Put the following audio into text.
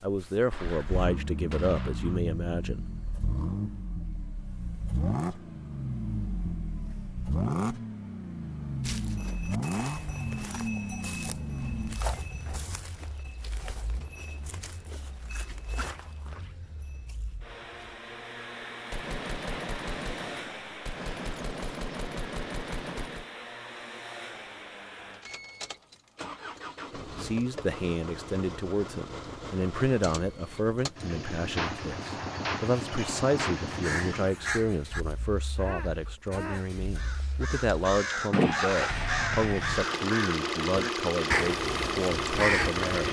I was therefore obliged to give it up, as you may imagine. Seized the hand extended towards him, and imprinted on it a fervent and impassioned kiss. But that's precisely the feeling which I experienced when I first saw that extraordinary man. Look at that large clumsy bed, hung with such gleaming, blood-colored drapery, formed part of the marriage.